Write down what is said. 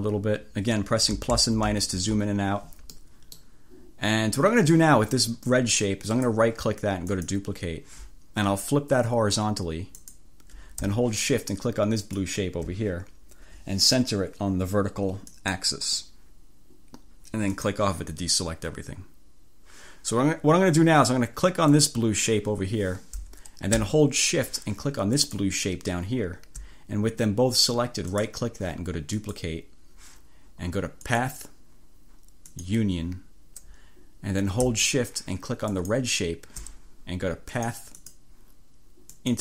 a little bit. Again, pressing plus and minus to zoom in and out. And what I'm going to do now with this red shape is I'm going to right click that and go to duplicate. And I'll flip that horizontally. Then hold shift and click on this blue shape over here. And center it on the vertical axis. And then click off it to deselect everything. So what I'm going to do now is I'm going to click on this blue shape over here. And then hold shift and click on this blue shape down here. And with them both selected, right click that and go to duplicate. And go to path, union. And then hold shift and click on the red shape and go to path,